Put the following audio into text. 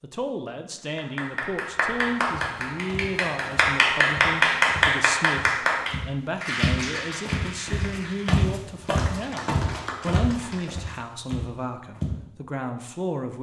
The tall lad standing in the porch turned his weird eyes from the publican to the smith and back again as if considering who he ought to frighten out. To an unfinished house on the Vivaca, the ground floor of